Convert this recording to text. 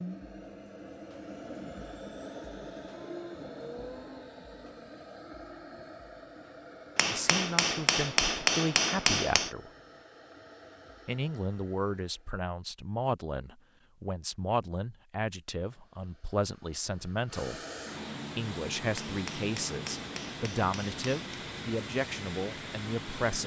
He seemed not to have been particularly happy afterward. In England the word is pronounced maudlin, whence maudlin, adjective, unpleasantly sentimental. English has three cases: the dominative, the objectionable, and the oppressive.